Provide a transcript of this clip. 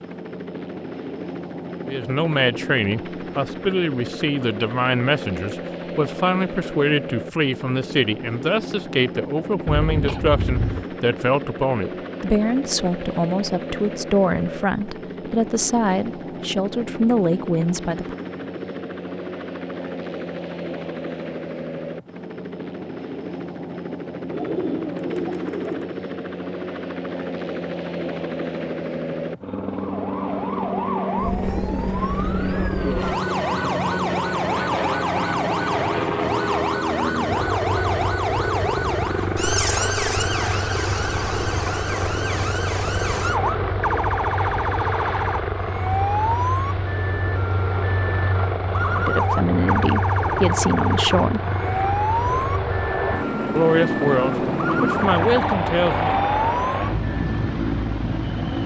Via nomad training, Hospitaller received the divine messengers, was finally persuaded to flee from the city and thus escape the overwhelming destruction that fell upon it. The Baron swept almost up to its door in front, but at the side, sheltered from the lake winds by the femininity he had seen on the shore. Glorious world, which my wisdom tells me